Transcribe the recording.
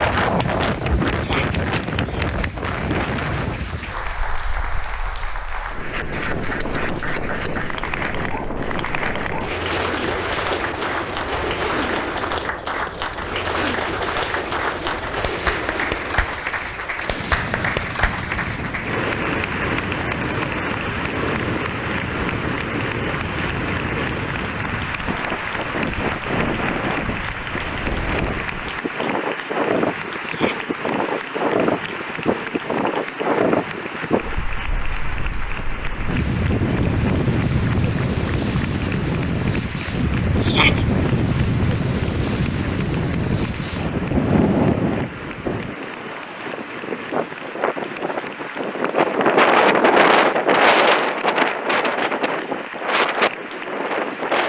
(no speech)